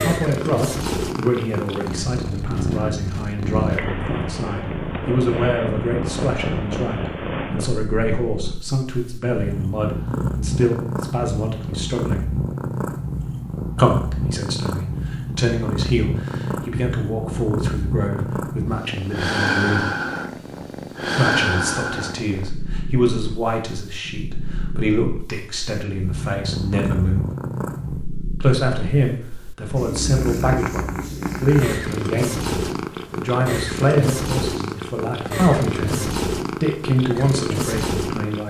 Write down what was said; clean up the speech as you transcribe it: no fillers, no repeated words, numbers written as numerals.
Halfway across, when he had already sighted the path rising high and dry up on the far side, he was aware of a great splashing on the track, and saw a grey horse sunk to its belly in the mud, and still spasmodically struggling. "Come," he said sternly, and turning on his heel, he began to walk forward through the grove, with Machin living in the room. Machin had stopped his tears. He was as white as a sheet, but he looked Dick steadily in the face and never moved. Close after him, there followed several baggage wagons, leaning and gangsters. The drivers flared at the horses as if for lack of half interest. Dick came to one such break in the plain like